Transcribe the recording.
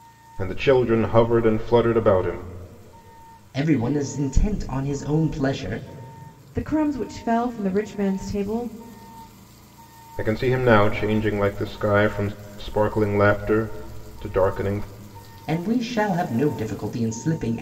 and the children hovered and fluttered about him. Everyone is intent on his own pleasure. The crumbs which fell from the rich man's table. I can see him now changing like the sky from sparkling laughter to darkening. And we shall have no difficulty in slipping